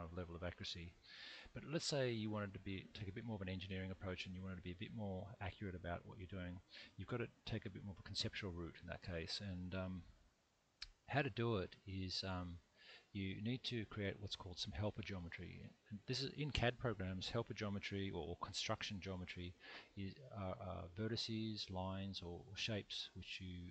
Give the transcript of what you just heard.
of level of accuracy. But let's say you wanted to take a bit more of an engineering approach and you wanted to be a bit more accurate about what you're doing. You've got to take a bit more of a conceptual route in that case. And how to do it is you need to create what's called some helper geometry. And this is in CAD programs. Helper geometry or construction geometry are vertices, lines, or shapes which you